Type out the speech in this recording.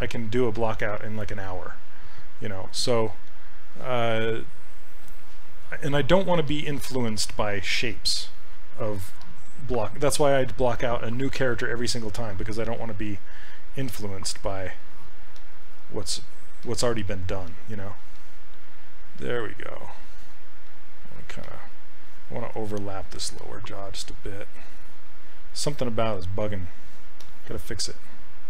I can do a block out in like an hour, you know. So and I don't want to be influenced by shapes of block. That's why I'd block out a new character every single time, because I don't want to be influenced by what's already been done, you know. There we go. I want to overlap this lower jaw just a bit. Something about it is bugging. Gotta fix it.